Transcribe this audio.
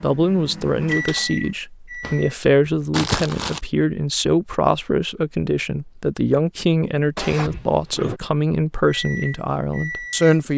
Dublin was threatened with a siege, and the affairs of the lieutenant appeared in so prosperous a condition that the young king entertained the thoughts of coming in person into Ireland.